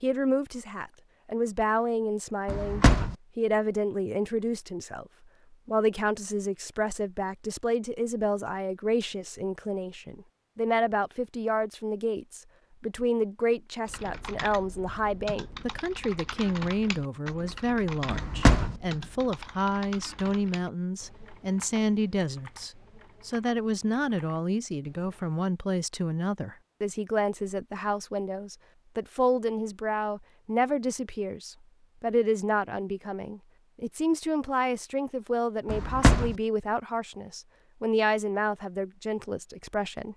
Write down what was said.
He had removed his hat and was bowing and smiling. He had evidently introduced himself, while the Countess's expressive back displayed to Isabel's eye a gracious inclination. They met about 50 yards from the gates, between the great chestnuts and elms and the high bank. The country the king reigned over was very large, and full of high, stony mountains and sandy deserts, so that it was not at all easy to go from one place to another. As he glances at the house windows, that fold in his brow never disappears, but it is not unbecoming. It seems to imply a strength of will that may possibly be without harshness, when the eyes and mouth have their gentlest expression.